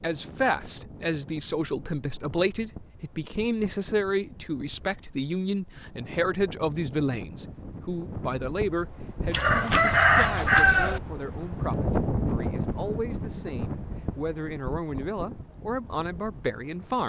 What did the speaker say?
As fast as the social tempest abated, it became necessary to respect the union and heritage of these villeins, who, by their labor, had truly prescribed the soil for their own profit. The story is always the same, whether in a Roman villa or on a barbarian farm.